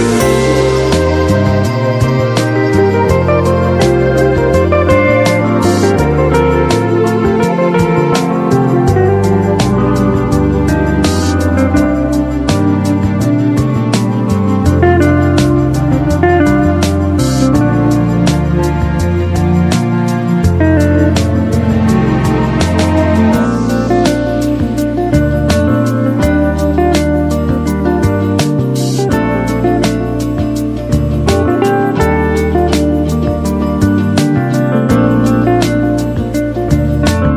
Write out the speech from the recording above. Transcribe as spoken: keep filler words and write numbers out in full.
(no speech)